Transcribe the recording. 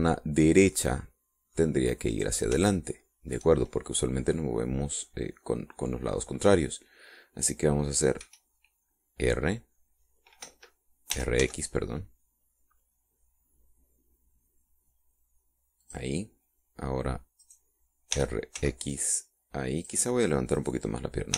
derecha tendría que ir hacia adelante, ¿de acuerdo? Porque usualmente nos movemos con los lados contrarios. Así que vamos a hacer Rx, perdón. Ahí. Ahora Rx ahí. Quizá voy a levantar un poquito más la pierna.